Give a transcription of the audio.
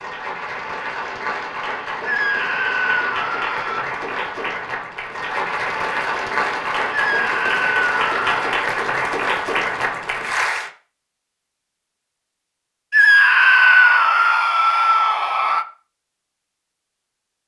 (no speech)